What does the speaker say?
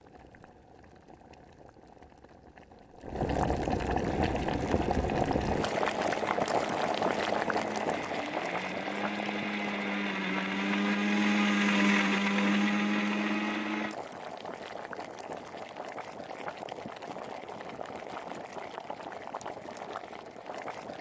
(no speech)